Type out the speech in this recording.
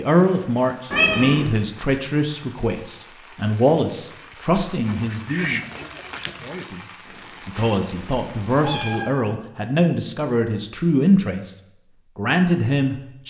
The Earl of March made his treacherous request, and Wallace, trusting his vehement authority, because he thought the versatile Earl had now discovered his true interest, granted him